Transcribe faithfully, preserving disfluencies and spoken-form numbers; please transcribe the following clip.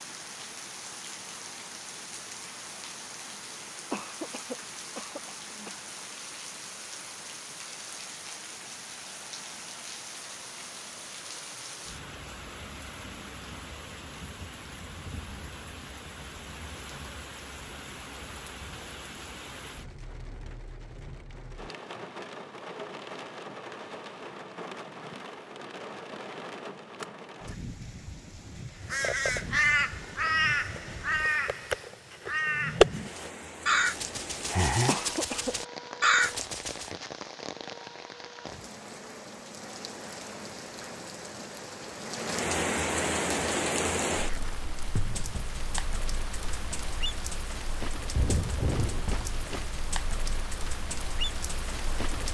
(no speech)